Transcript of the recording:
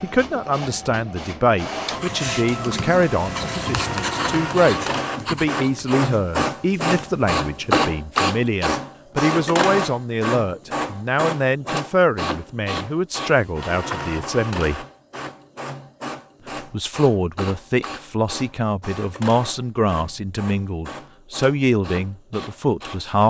He could not understand the debate, which indeed was carried on at a distance too great to be easily heard, even if the language had been familiar. But he was always on the alert, now and then conferring with men who had straggled out of the assembly. Was floored with a thick flossy carpet of moss and grass intermingled, so yielding that the foot was half